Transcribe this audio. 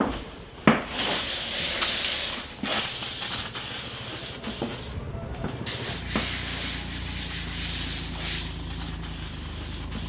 (no speech)